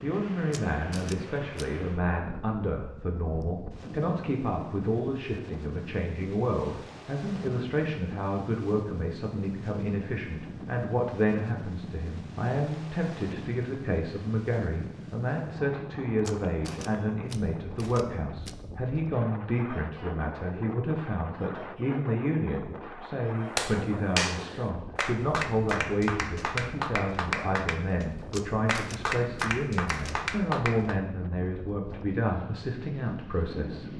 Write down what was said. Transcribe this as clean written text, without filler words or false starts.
The ordinary man, and especially the man under the normal, cannot keep up with all the shifting of a changing world. As an illustration of how a good worker may suddenly become inefficient, and what then happens to him, I am tempted to give the case of McGarry, a man 32 years of age and an inmate of the workhouse. Had he gone deeper into the matter, he would have found that even the union, say 20,000 strong, could not hold up wages if 20,000 idle men were trying to displace the union men. There are more men than there is work to be done, a sifting out process.